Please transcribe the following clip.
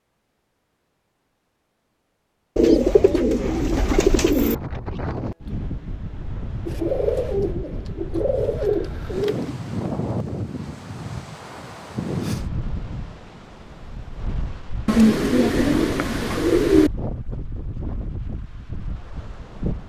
(no speech)